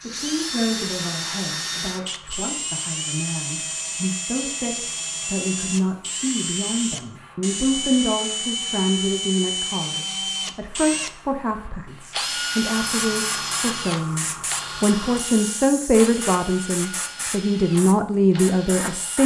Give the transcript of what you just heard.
The king rose above our heads, about twice the height of a man, and so thick that we could not see beyond them. We both indulged his friend with a game at cards, at first for halfpence, and afterwards for shillings, when fortune so favoured Robinson that he did not leave the other a